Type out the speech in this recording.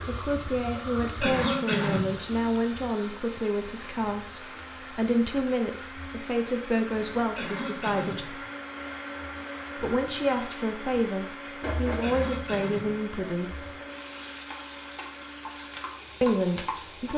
The croupier, who had paused for a moment, now went on quickly with his cards, and in 2 minutes the fate of Burgo's wealth was decided. But when she asked for a favour, he was always afraid of an imprudence. England, until